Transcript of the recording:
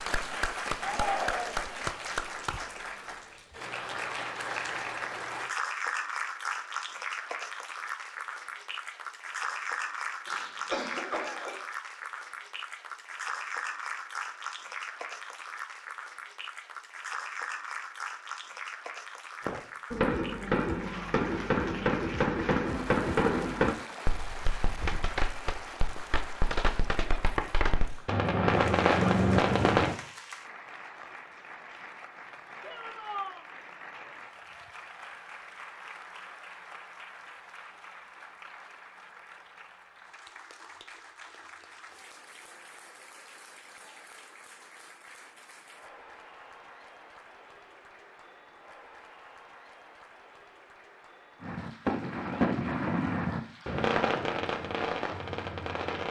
(no speech)